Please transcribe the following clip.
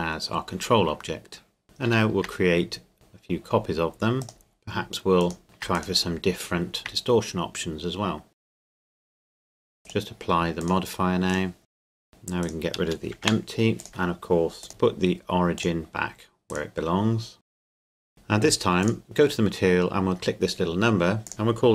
as our control object. And now we'll create a few copies of them. Perhaps we'll try for some different distortion options as well. Just apply the modifier now. Now we can get rid of the empty and of course put the origin back where it belongs. And this time go to the material and we'll click this little number and we'll call